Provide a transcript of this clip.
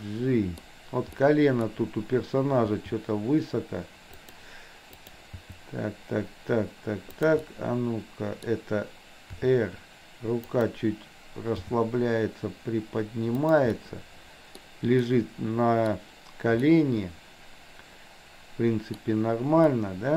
Жизнь. Вот колено тут у персонажа что-то высоко. Так. А ну-ка, это R. Рука чуть расслабляется, приподнимается. Лежит на колене. В принципе, нормально, да?